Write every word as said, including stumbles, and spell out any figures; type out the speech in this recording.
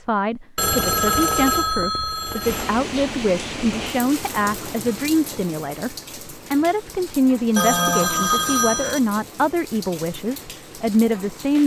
satisfied with the circumstantial proof that this outlived wish can be shown to act as a dream stimulator, and let us continue the investigation to see whether or not other evil wishes admit of the same